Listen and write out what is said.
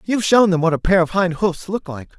You've shown them what a pair of hind hoofs look like.